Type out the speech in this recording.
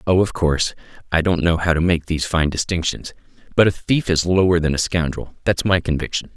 Oh, of course, I don't know how to make these fine distinctions, but a thief is lower than a scoundrel. That's my conviction.